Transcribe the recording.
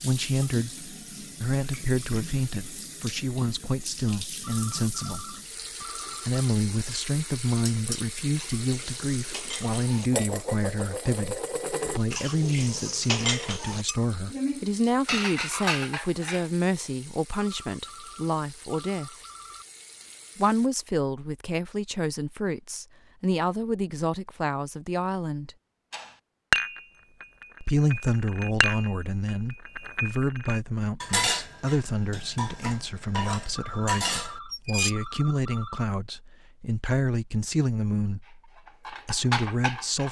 When she entered, her aunt appeared to have fainted, for she was quite still and insensible, and Emily, with a strength of mind that refused to yield to grief while any duty required her activity, applied every means that seemed likely to restore her. It is now for you to say if we deserve mercy or punishment, life or death. One was filled with carefully chosen fruits, and the other with the exotic flowers of the island. Pealing thunder rolled onward, and then, reverbed by the mountains, other thunder seemed to answer from the opposite horizon, while the accumulating clouds, entirely concealing the moon, assumed a red, sulphurous